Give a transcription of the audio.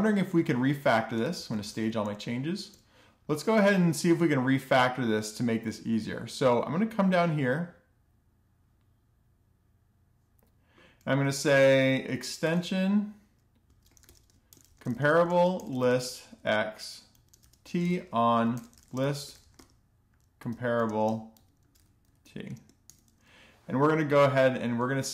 wondering if we can refactor this. I'm going to stage all my changes. Let's go ahead and see if we can refactor this to make this easier. So I'm going to come down here. I'm going to say extension comparable list x t on list comparable t. And we're going to go ahead and we're going to